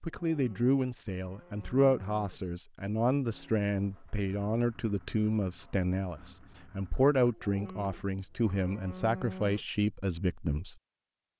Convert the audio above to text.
Quickly they drew in sail, and threw out hawsers, and on the strand paid honour to the tomb of Sthenelus, and poured out drink offerings to him, and sacrificed sheep as victims.